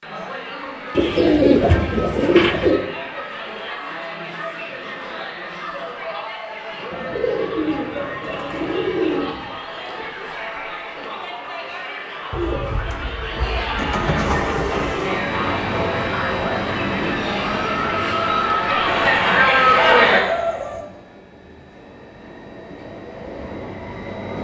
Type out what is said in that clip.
(no speech)